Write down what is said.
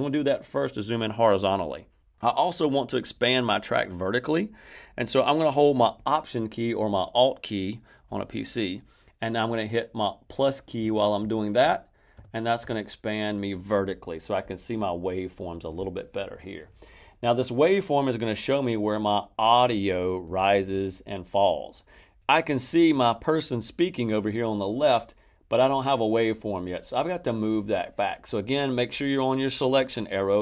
I'm going to do that first to zoom in horizontally. I also want to expand my track vertically, and so I'm going to hold my Option key or my Alt key on a PC, and I'm going to hit my plus key while I'm doing that, and that's going to expand me vertically so I can see my waveforms a little bit better here. Now this waveform is going to show me where my audio rises and falls. I can see my person speaking over here on the left, but I don't have a waveform yet, so I've got to move that back. So again, make sure you're on your selection arrow.